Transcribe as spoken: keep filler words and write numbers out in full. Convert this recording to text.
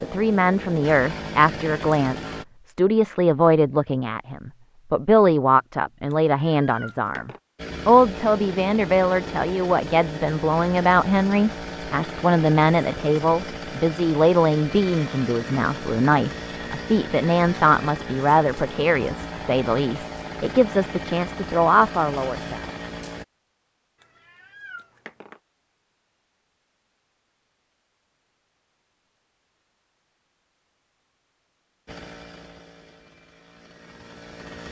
The three men from the earth, after a glance, studiously avoided looking at him, but Billy walked up and laid a hand on his arm. "Old Toby Vanderbilt tell you what Ged's been blowing about, Henry?" asked one of the men at the table, busy ladling beans into his mouth with a knife, a feat that Nan thought must be rather precarious, to say the least. "It gives us the chance to throw off our lower selves."